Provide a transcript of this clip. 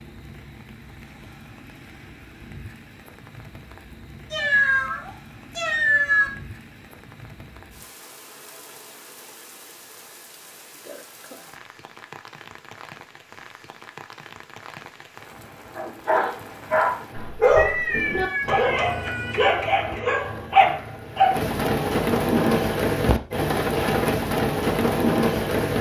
(no speech)